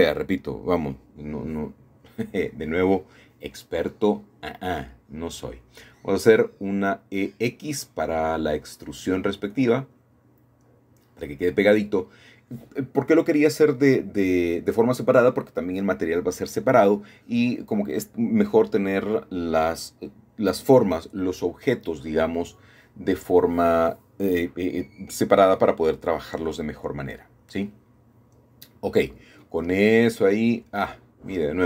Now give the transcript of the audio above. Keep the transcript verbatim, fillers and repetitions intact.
repito, vamos, no, no, de nuevo, experto, ah, ah, no soy. Vamos a hacer una E X para la extrusión respectiva, para que quede pegadito. ¿Por qué lo quería hacer de, de, de forma separada? Porque también el material va a ser separado y como que es mejor tener las, las formas, los objetos, digamos, de forma eh, eh, separada para poder trabajarlos de mejor manera, ¿sí? Ok, con eso ahí, ah, mire de nuevo.